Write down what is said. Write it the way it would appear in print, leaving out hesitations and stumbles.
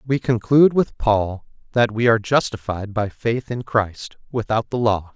We conclude with Paul that we are justified by faith in Christ without the law.